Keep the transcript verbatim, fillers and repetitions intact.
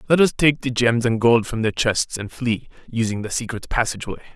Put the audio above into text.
Let us take the gems and gold from their chests and flee, using the secret passageway.